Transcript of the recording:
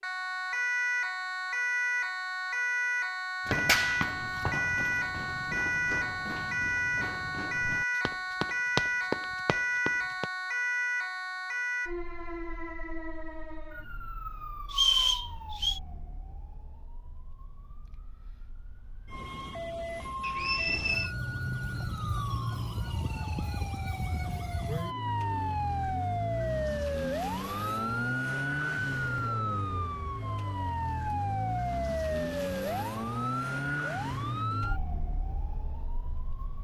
(no speech)